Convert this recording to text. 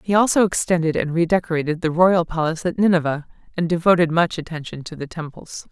He also extended and redecorated the royal palace at Nineveh and devoted much attention to the temples.